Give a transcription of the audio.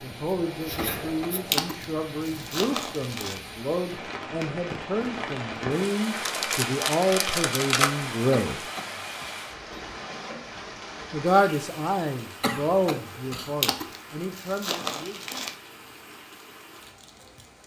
Before we visit trees and shrubbery grew from this load and had turned from green to the all-pervading gray. The guy's eyes glowed with horror, and he trembled.